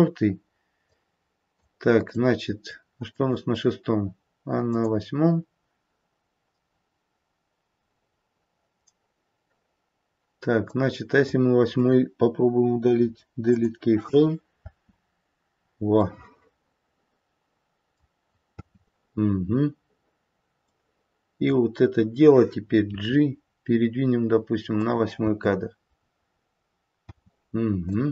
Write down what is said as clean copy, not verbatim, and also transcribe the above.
Так, значит, что у нас на 6-м? А на 8-м? Так, значит, а если мы 8-й попробуем удалить, delete keyframe. Во. Угу. И вот это дело теперь G передвинем, допустим, на 8-й кадр. Угу.